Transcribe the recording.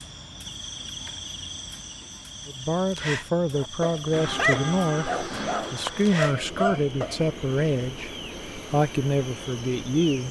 Barred her further progress to the north, the schooner skirted its upper edge. I could never forget you,